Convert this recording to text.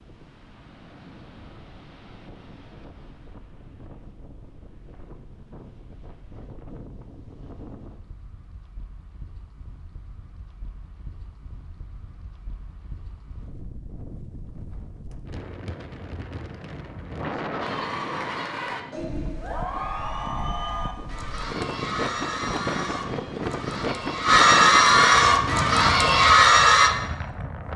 (no speech)